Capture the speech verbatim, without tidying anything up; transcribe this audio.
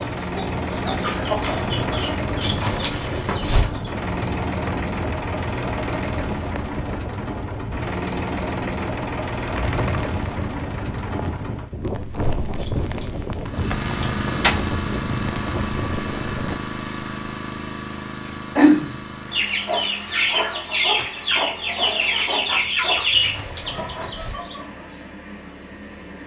(no speech)